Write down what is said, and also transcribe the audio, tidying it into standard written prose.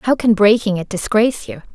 How can breaking it disgrace you?